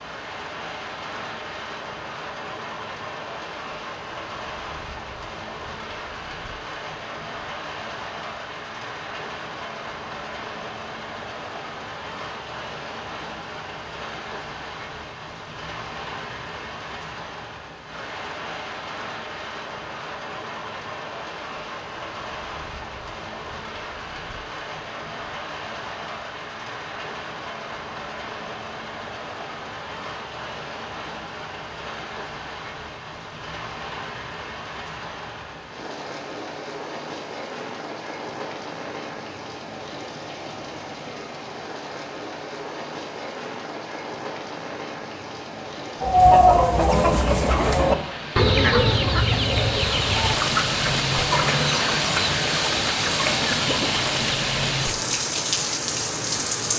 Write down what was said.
(no speech)